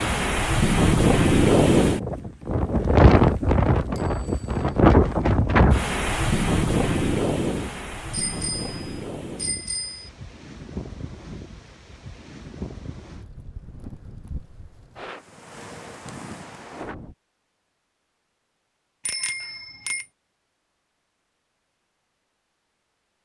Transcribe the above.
(no speech)